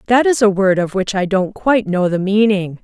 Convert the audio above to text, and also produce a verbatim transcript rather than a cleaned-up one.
That is a word of which I don't quite know the meaning.